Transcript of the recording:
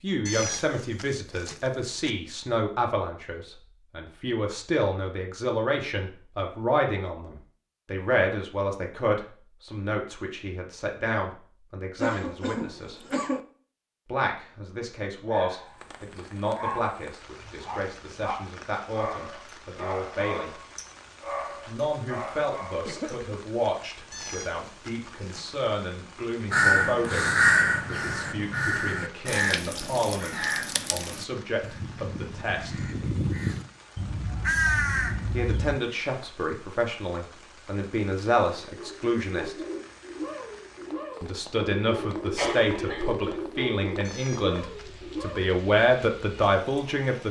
Few Yosemite visitors ever see snow avalanches, and fewer still know the exhilaration of riding on them. They read, as well as they could, some notes which he had set down, and examined his witnesses. Black as this case was, it was not the blackest which disgraced the sessions of that autumn at the Old Bailey. None who felt thus could have watched, without deep concern and gloomy foreboding, the dispute between the King and the Parliament on the subject of the test. He had attended Shaftesbury professionally, and had been a zealous exclusionist. Understood enough of the state of public feeling in England to be aware that the divulging of the